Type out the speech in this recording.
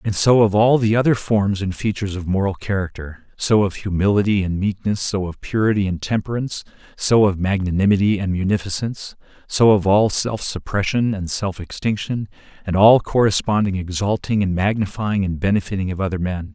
And so of all the other forms and features of moral character, so of humility and meekness, so of purity and temperance, so of magnanimity and munificence, so of all self-suppression and self-extinction, and all corresponding exalting and magnifying and benefiting of other men.